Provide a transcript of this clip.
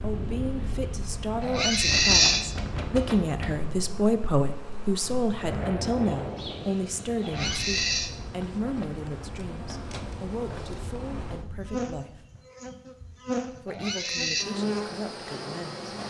Being fit to startle and surprise. Looking at her, this boy poet, whose soul had, until now, only stirred in its sleep and murmured in its dreams, awoke to full and perfect life. For evil communications corrupt good manners.